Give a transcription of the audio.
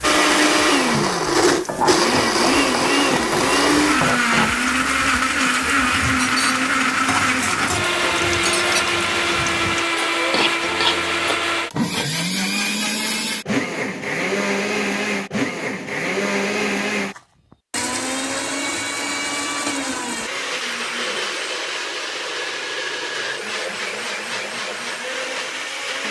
(no speech)